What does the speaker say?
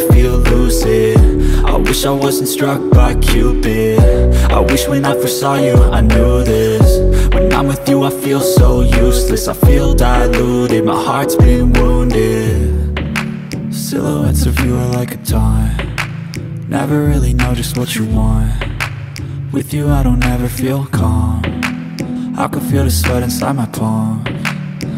feel lucid. I wish I wasn't struck by Cupid. I wish when I first saw you I knew this. When I'm with you I feel so useless. I feel diluted, my heart's been wounded. Silhouettes of you are like a taunt. Never really know just what you want. With you I don't ever feel calm. I can feel the sweat inside my palm.